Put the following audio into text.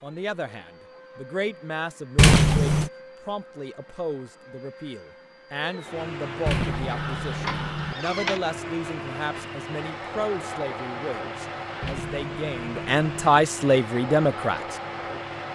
On the other hand, the great mass of Northern Whigs promptly opposed the repeal and formed the bulk of the opposition, nevertheless losing perhaps as many pro-slavery Whigs as they gained anti-slavery Democrats.